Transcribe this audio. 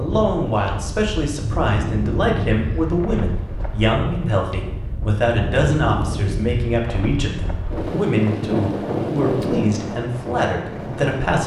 A long while specially surprised and delighted him were the women, young and healthy, without a dozen officers making up to each of them. Women, too, who were pleased and flattered that a passage